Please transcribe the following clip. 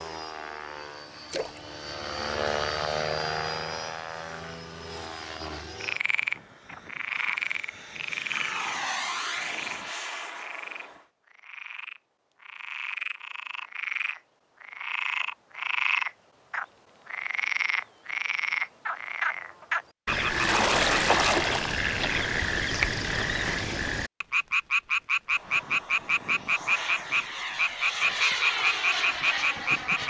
(no speech)